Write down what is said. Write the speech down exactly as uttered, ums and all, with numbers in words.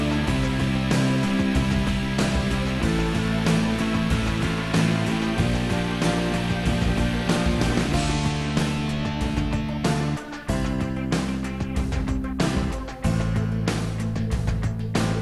(no speech)